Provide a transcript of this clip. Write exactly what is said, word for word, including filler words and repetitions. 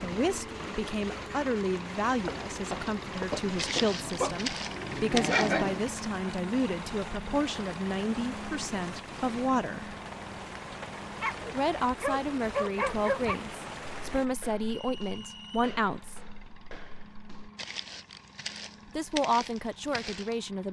The wisp became utterly valueless as a comforter to his chilled system, because it was by this time diluted to a proportion of ninety percent of water. Red oxide of mercury, twelve grains. Spermaceti ointment, one ounce. This will often cut short the duration of the